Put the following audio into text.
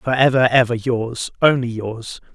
Forever ever yours, only yours,